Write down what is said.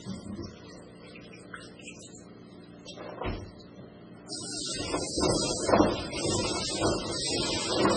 (no speech)